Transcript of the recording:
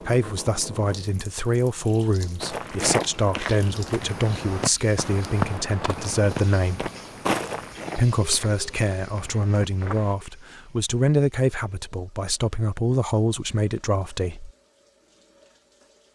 The cave was thus divided into 3 or 4 rooms, yet such dark dens with which a donkey would scarcely have been contented deserved the name. Pencroff's first care, after unloading the raft, was to render the cave habitable by stopping up all the holes which made it draughty.